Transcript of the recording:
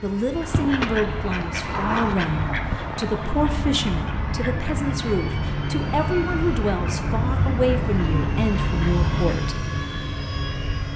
The little singing bird flies far around, to the poor fisherman, to the peasant's roof, to everyone who dwells far away from you and from your court.